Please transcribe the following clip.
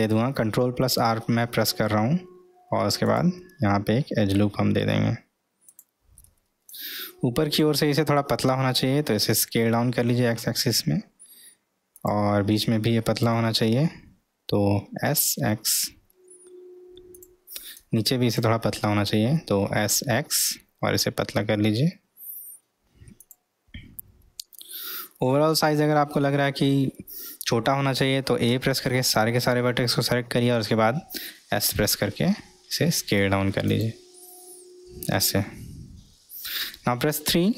दे दूँगा। Ctrl+R मैं press कर रहा हूँ और उसके बाद यहाँ पे एक एज लूप हम दे देंगे। ऊपर की ओर से इसे थोड़ा पतला होना चाहिए, तो इसे स्केल डाउन कर लीजिए एक्स एक्सिस में, और बीच में भी ये पतला होना चाहिए, तो SX। नीचे भी इसे थोड़ा पतला होना चाहिए, तो SX, और इसे पतला कर लीजिए। ओवरऑल साइज़ अगर आपको लग रहा है कि छोटा होना चाहिए तो A प्रेस करके सारे के सारे वर्टेक्स को सेलेक्ट करिए और उसके बाद S प्रेस करके इसे स्केल डाउन कर लीजिए ऐसे। Now press 3